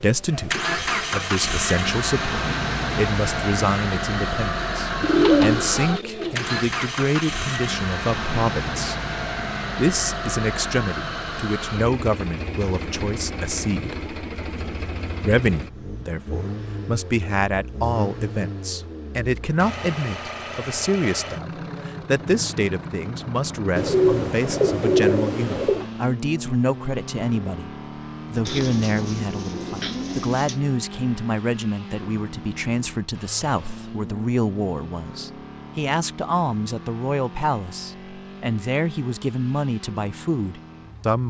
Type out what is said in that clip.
Destitute of this essential support, it must resign its independence, and sink into the degraded condition of a province. This is an extremity to which no government will of choice accede. Revenue, therefore, must be had at all events, and it cannot admit of a serious doubt that this state of things must rest on the basis of a general union. Our deeds were no credit to anybody, though here and there we had a little fight. The glad news came to my regiment that we were to be transferred to the south, where the real war was. He asked alms at the royal palace, and there he was given money to buy food. Some